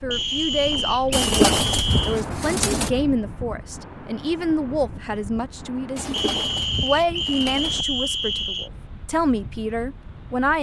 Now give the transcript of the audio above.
After a few days, all went well. There was plenty of game in the forest, and even the wolf had as much to eat as he could. Away, he managed to whisper to the wolf, "Tell me, Peter, when I